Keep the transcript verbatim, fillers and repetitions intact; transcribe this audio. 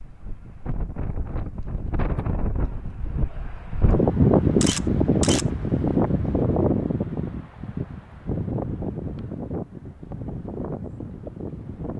(no speech)